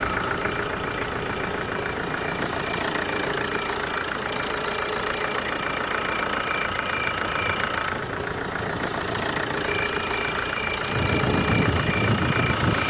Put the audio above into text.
(no speech)